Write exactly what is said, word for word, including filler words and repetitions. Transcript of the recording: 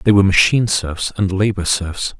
They were machine serfs and labor serfs.